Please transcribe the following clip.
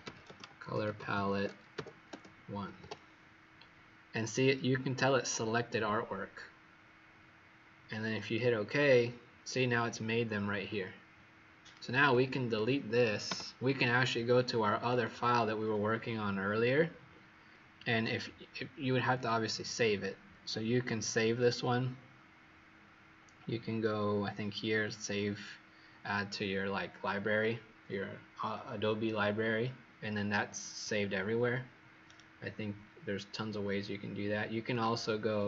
color palette 1. And see, you can tell it selected artwork. And then if you hit OK, see, now it's made them right here. So now we can delete this. We can actually go to our other file that we were working on earlier. And if you would have to obviously save it. So you can save this one. You can go, I think here, save, add to your library, your Adobe library, and then that's saved everywhere. I think there's tons of ways you can do that. You can also go